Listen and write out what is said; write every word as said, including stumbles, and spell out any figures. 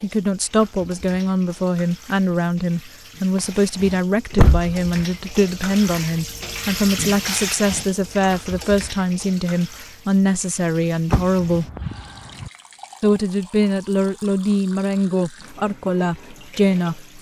He could not stop what was going on before him and around him, and was supposed to be directed by him and to, to depend on him, and from its lack of success this affair for the first time seemed to him unnecessary and horrible. Thought it had been at Lodi Marengo, Arcola, Jena,